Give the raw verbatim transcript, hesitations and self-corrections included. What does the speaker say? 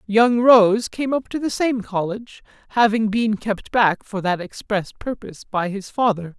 Young Rose came up to the same college, having been kept back for that express purpose by his father.